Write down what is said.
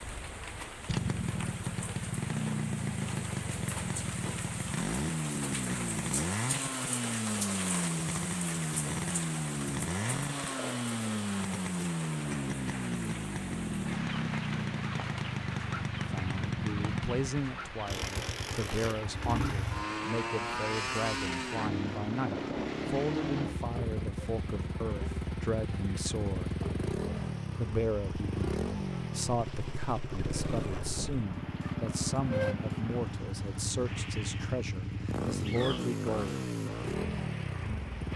Blazing at twilight, Trevero's haunted, naked furred dragon flying by night, folded in fire the folk of earth, dread him sore. Trevero, he sought the cup and discovered soon that someone of mortals had searched his treasure, his lordly gold.